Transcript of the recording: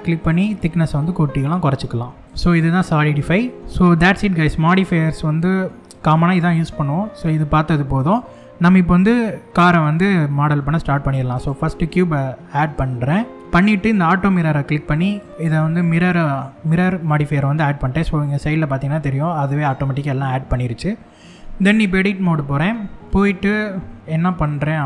Click பண்ணி thickness வந்து கூட்டிக்கலாம் குறைச்சிக்கலாம். ஸோ இதுதான் solidify. So that's it guys. Modifiers வந்து காமனாக இதான் யூஸ் பண்ணுவோம். ஸோ இது பார்த்தது போதும். நம்ம இப்போ வந்து காரை வந்து மாடல் பண்ண ஸ்டார்ட் பண்ணிடலாம். ஸோ ஃபஸ்ட்டு க்யூபை ஆட் பண்ணுறேன். பண்ணிவிட்டு இந்த ஆட்டோ மிரரை கிளிக் பண்ணி இதை வந்து மிரர் மாடிஃபையரை வந்து ஆட் பண்ணிட்டேன். ஸோ இங்கே சைடில் பார்த்தீங்கன்னா தெரியும், அதுவே ஆட்டோமேட்டிக்காக எல்லாம் ஆட் பண்ணிருச்சு. தென் இப்போ எடிட் மோடு போகிறேன். போயிட்டு என்ன பண்ணுறேன்